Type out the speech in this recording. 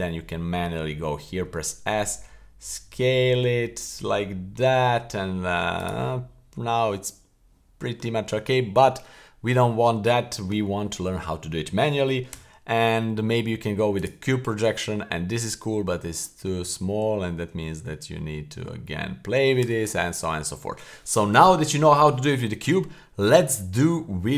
Then you can manually go here, press S, scale it like that, and now it's pretty much okay, but we don't want that. We want to learn how to do it manually. And maybe you can go with a cube projection, and this is cool, but it's too small, and that means that you need to again play with this and so on and so forth. So now that you know how to do it with the cube, let's do with